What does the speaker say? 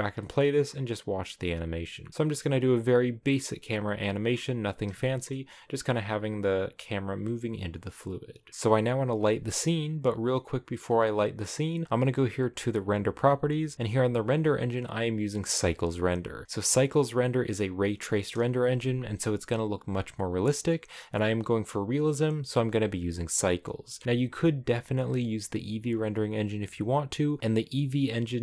back and play this and just watch the animation. So I'm just going to do a very basic camera animation, nothing fancy, just kind of having the camera moving into the fluid. So I now want to light the scene, but real quick before I light the scene, I'm going to go here to the render properties, and here on the render engine I am using Cycles Render. So Cycles Render is a ray traced render engine, and so it's going to look much more realistic, and I am going for realism, so I'm going to be using cycles. Now you could definitely use the Eevee rendering engine if you want to, and the Eevee engine